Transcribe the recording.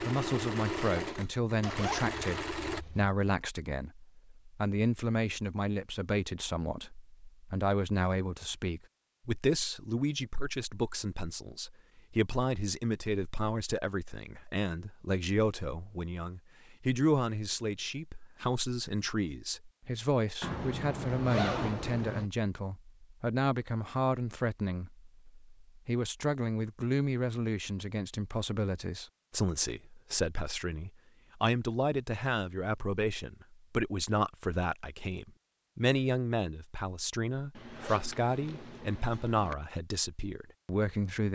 The muscles of my throat, until then contracted, now relaxed again, and the inflammation of my lips abated somewhat, and I was now able to speak. With this, Luigi purchased books and pencils. He applied his imitative powers to everything, and, like Giotto when young, he drew on his slate sheep, houses, and trees. His voice, which had for a moment been tender and gentle, had now become hard and threatening. He was struggling with gloomy resolutions against impossibilities. "Excellency," said Pastrini, "I am delighted to have your approbation, but it was not for that I came." Many young men of Palestrina, Frascati, and Pampinara had disappeared. Working through